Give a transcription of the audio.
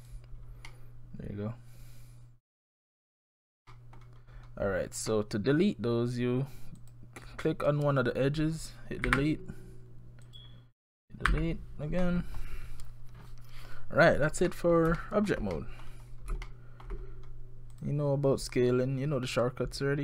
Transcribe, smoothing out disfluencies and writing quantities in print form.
There you go. Alright, so to delete those, you click on one of the edges, hit delete, delete again. Alright, that's it for object mode. You know about scaling, you know the shortcuts already.